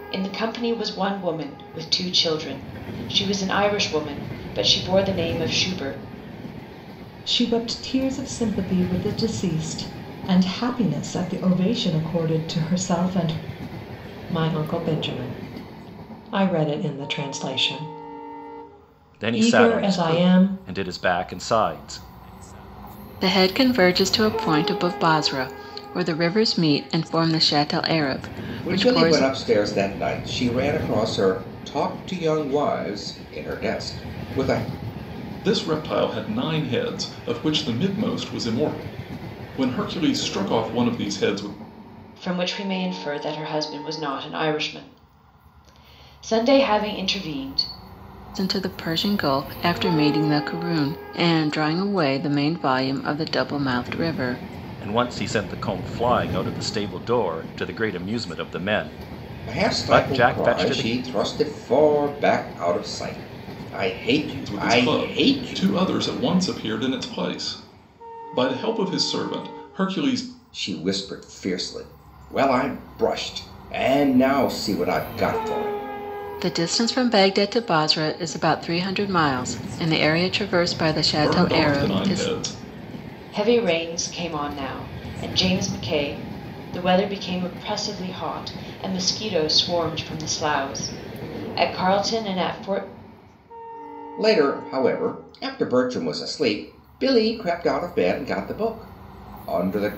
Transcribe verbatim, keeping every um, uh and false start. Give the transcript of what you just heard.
In the company was one woman with two children. She was an Irish woman, but she bore the name of Schubert. She wept tears of sympathy with the deceased and happiness at the ovation accorded to herself and my Uncle Benjamin. I read it in the translation. Then he sat on his as I am, and did his back and sides. The head converges to a point above Basra, where the rivers meet and form the Shatt al-Arab. When Julie went upstairs that night, she ran across her Talk to Young Wives in her desk with a... This reptile had nine heads, of which the midmost was immortal. When Hercules struck off one of these heads with... From which we may infer that her husband was not an Irishman. Sunday having intervened into the Persian Gulf after mating the Karun and drawing away the main volume of the double-mouthed river. And once he sent the comb flying out of the stable door to the great amusement of the men. A half-stifled cry, she thrust it far back out of sight. I hate you, I hate you. Two others at once appeared in its place. By the help of his servant, Hercules... She whispered fiercely. Well, I'm brushed, and now see what I've got for it. The distance from Baghdad to Basra is about three hundred miles, and the area traversed by the Shatt al-Arab is... Heads. Heavy rains came on now, and James Mackay, the weather became oppressively hot, and mosquitoes swarmed from the sloughs. At Carlton and at Fort... Later, however, after Bertram was asleep, Billy crept out of bed and got the book. Under the